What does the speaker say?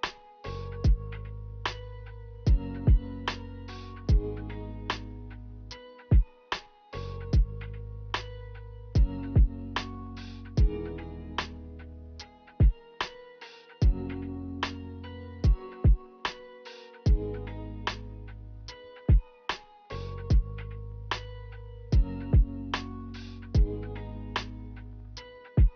(no speech)